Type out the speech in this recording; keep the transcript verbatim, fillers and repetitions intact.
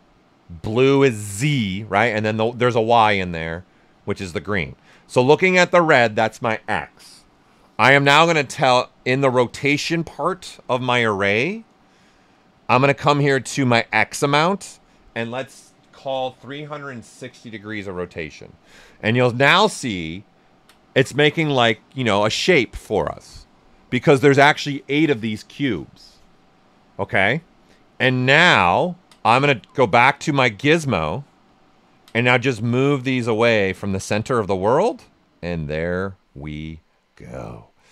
Blue is Z, right? And then the, there's a Y in there, which is the green. So looking at the red, that's my X. I am now going to tell, in the rotation part of my array, I'm going to come here to my X amount, and let's call three hundred sixty degrees of rotation. And you'll now see it's making like, you know, a shape for us, because there's actually eight of these cubes. Okay? And now I'm going to go back to my gizmo and now just move these away from the center of the world. And there we go.